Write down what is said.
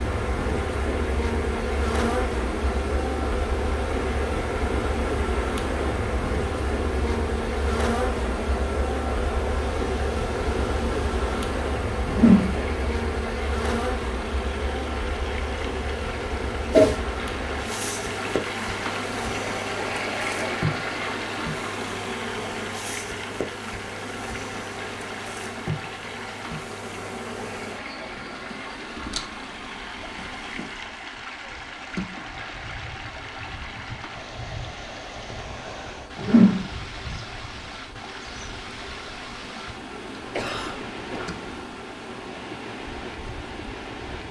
(no speech)